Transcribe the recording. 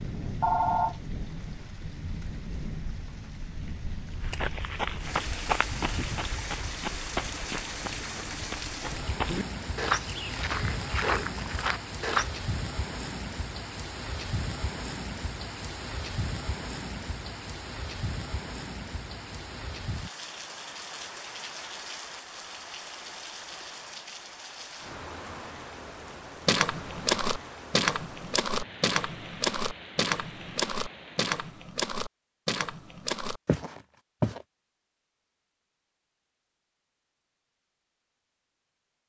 (no speech)